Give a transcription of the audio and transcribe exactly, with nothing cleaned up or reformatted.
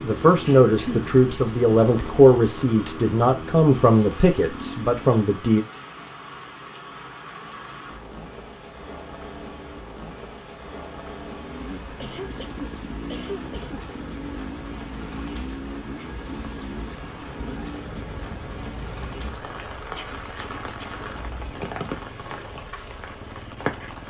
The first notice the troops of the eleventh Corps received did not come from the pickets, but from the deep...